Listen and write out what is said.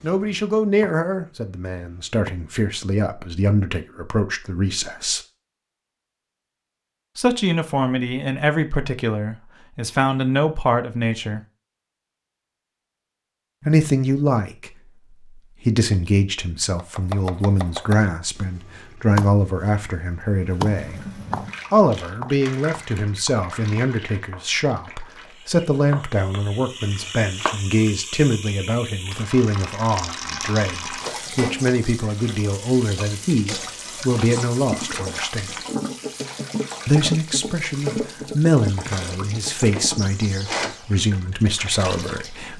"Nobody shall go near her," said the man, starting fiercely up as the undertaker approached the recess. Such uniformity in every particular is found in no part of nature. "Anything you like." He disengaged himself from the old woman's grasp and, drawing Oliver after him, hurried away. Oliver, being left to himself in the undertaker's shop, set the lamp down on a workman's bench and gazed timidly about him with a feeling of awe and dread, which many people a good deal older than he will be at no loss to understand. "There's an expression of melancholy in his face, my dear," resumed Mr. Sowerberry,